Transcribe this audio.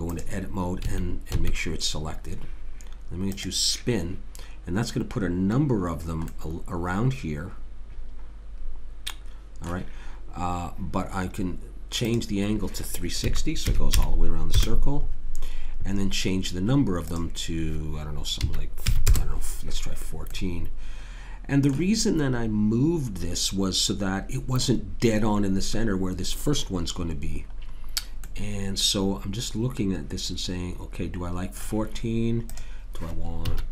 Go into edit mode and make sure it's selected. I'm going to choose spin, and that's going to put a number of them around here. All right, but I can change the angle to 360, so it goes all the way around the circle, and then change the number of them to, I don't know, something like, I don't know, let's try 14. And the reason that I moved this was so that it wasn't dead on in the center where this first one's going to be. And so I'm just looking at this and saying, okay, do I like 14? Do I want